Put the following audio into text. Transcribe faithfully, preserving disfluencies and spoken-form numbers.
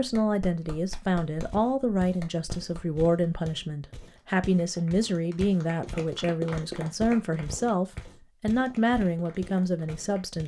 Personal identity is founded all the right and justice of reward and punishment, happiness and misery being that for which everyone is concerned for himself, and not mattering what becomes of any substance